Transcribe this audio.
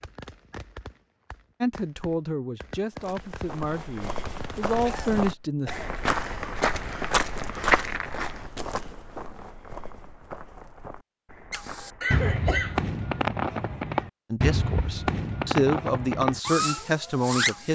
Grant had told her was just opposite Marjorie's, was all furnished in the discourse of the uncertain testimonies of